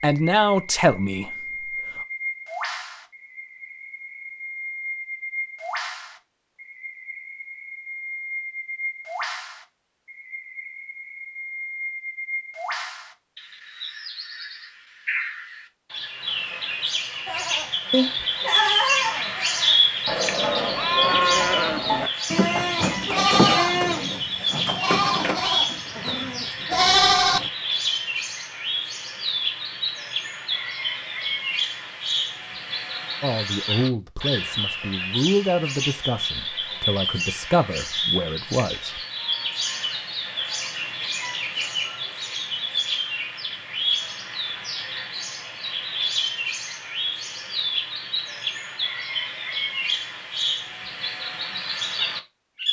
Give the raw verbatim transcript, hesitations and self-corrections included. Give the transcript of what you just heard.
And now tell me... All the old place must be ruled out of the discussion till I could discover where it was.